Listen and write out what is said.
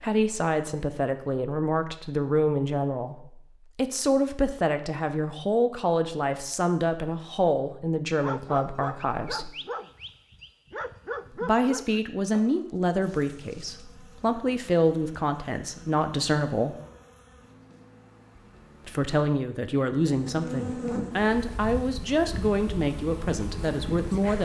Hattie sighed sympathetically and remarked to the room in general, "It's sort of pathetic to have your whole college life summed up in a hole in the German Club archives." By his feet was a neat leather briefcase, plumply filled with contents not discernible. "For telling you that you are losing something, and I was just going to make you a present that is worth more than